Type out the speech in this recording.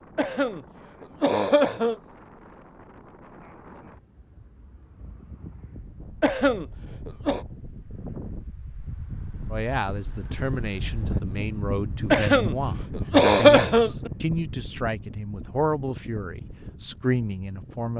Royale is the termination to the main road to Venoir. Continued to strike at him with horrible fury, screaming in a form